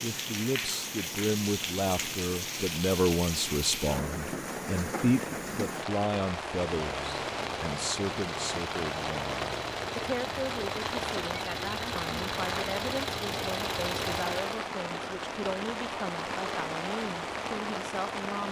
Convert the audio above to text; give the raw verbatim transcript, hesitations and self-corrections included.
with lips that brim with laughter but never once respond, and feet that fly on feathers and serpent circled round. The characters' legal proceedings at that time implied that evidence was one of those desirable things which could only be come at by foul means, between himself and Rom.